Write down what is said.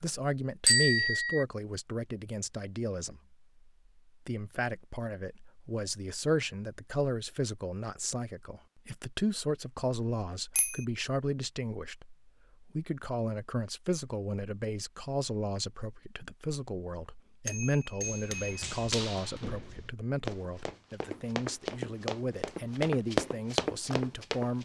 This argument, to me, historically was directed against idealism. The emphatic part of it was the assertion that the color is physical, not psychical. If the two sorts of causal laws could be sharply distinguished, we could call an occurrence physical when it obeys causal laws appropriate to the physical world, and mental when it obeys causal laws appropriate to the mental world, of the things that usually go with it, and many of these things will seem to form